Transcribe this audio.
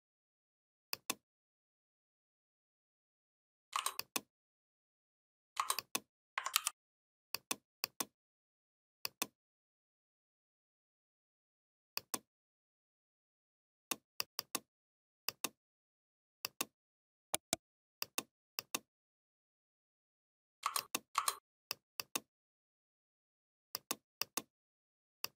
(no speech)